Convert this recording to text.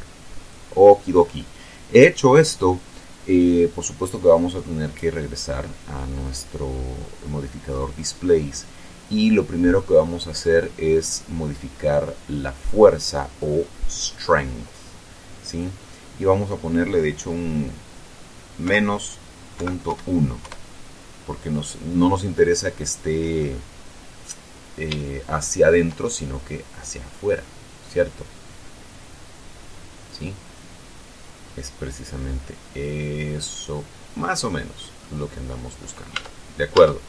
Okidoki. Hecho esto, por supuesto que vamos a tener que regresar a nuestro modificador displays, y lo primero que vamos a hacer es modificar la fuerza o strength, ¿sí? Y vamos a ponerle de hecho un menos 0.1, porque no nos interesa que esté hacia adentro, sino que hacia afuera, ¿cierto? ¿Sí? Es precisamente eso, más o menos, lo que andamos buscando. ¿De acuerdo?